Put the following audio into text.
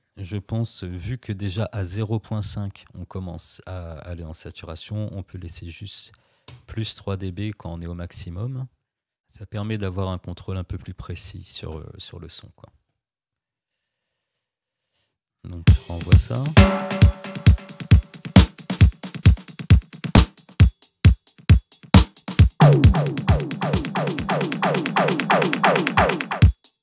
Je pense, vu que déjà à 0.5, on commence à aller en saturation, on peut laisser juste plus 3 dB quand on est au maximum. Ça permet d'avoir un contrôle un peu plus précis sur le son, quoi. Donc je renvoie ça.